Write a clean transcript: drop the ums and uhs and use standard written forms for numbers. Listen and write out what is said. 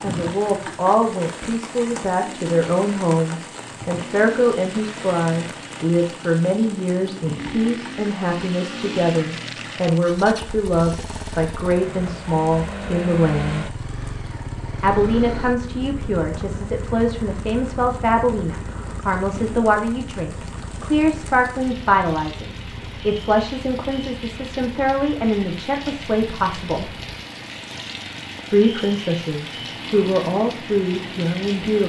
And the wolves all went peacefully back to their own homes, and Ferko and his bride lived for many years in peace and happiness together, and were much beloved by great and small in the land. Abelina comes to you pure, just as it flows from the famous well of Abelina. Harmless is the water you drink, clear, sparkling, vitalizing. It flushes and cleanses the system thoroughly and in the gentlest way possible. 3 princesses, who were all 3 young and beautiful,